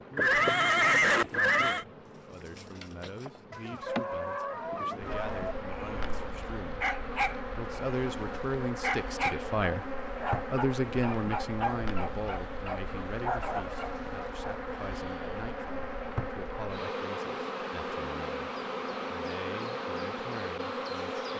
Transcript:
While here, others from meadows, leaves, or buds, which they gathered in abundance were strewn, whilst others were twirling sticks to get fire. Others again were mixing wine in the bowl and making ready the feast, after sacrificing at nightfall to Apollo Dionysus (Neptune in Rome), and they, in their turn, made